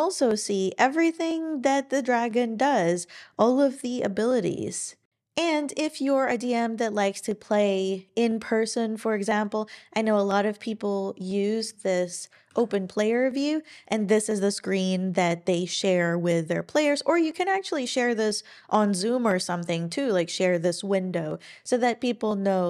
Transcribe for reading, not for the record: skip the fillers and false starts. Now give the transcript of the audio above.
also see everything that the dragon does, all of the abilities. And if you're a DM that likes to play in person, for example, I know a lot of people use this open player view, and this is the screen that they share with their players, or you can actually share this on Zoom or something too, like share this window so that people know